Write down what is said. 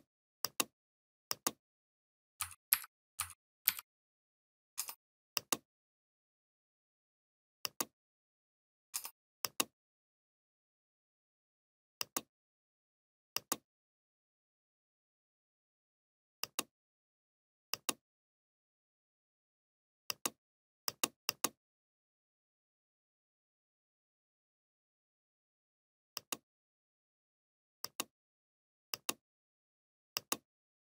(no speech)